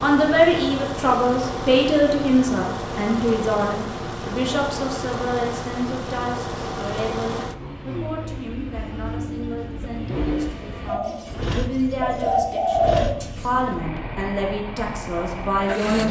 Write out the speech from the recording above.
On the very eve of troubles fatal to himself and to his order, the bishops of several extensive dioceses were able to report to him that not a single dissenter was to be found within their jurisdiction. Parliament and levied taxes by